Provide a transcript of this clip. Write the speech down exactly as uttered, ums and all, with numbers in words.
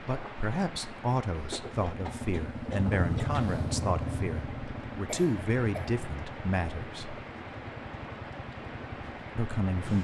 But perhaps Otto's thought of fear and Baron Conrad's thought of fear were two very different matters. Coming from